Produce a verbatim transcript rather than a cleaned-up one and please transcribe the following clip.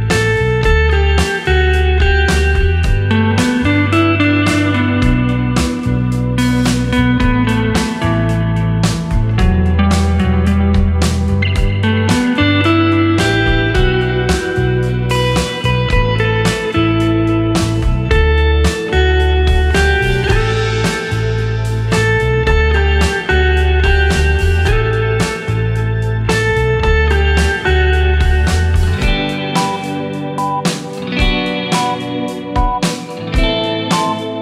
(no speech)